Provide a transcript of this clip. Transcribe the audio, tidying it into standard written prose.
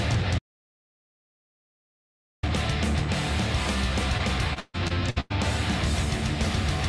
(no speech)